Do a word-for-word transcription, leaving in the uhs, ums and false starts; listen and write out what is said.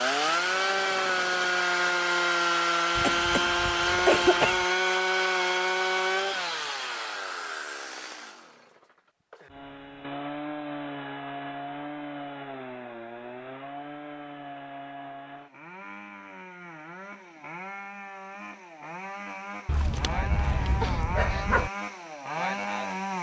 Right. Right.